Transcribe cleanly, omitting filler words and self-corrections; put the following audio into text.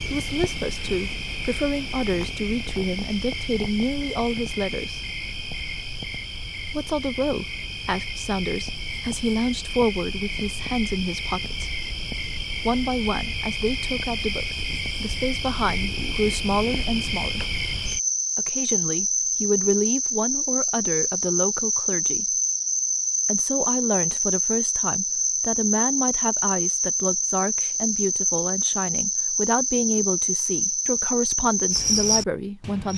He was listless too, preferring others to read to him and dictating nearly all his letters. "What's all the row?" asked Saunders, as he lounged forward with his hands in his pockets. One by one, as they took out the book, the space behind grew smaller and smaller. Occasionally, he would relieve one or other of the local clergy. And so I learned for the first time that a man might have eyes that looked dark and beautiful and shining without being able to see. Your correspondent in the library went on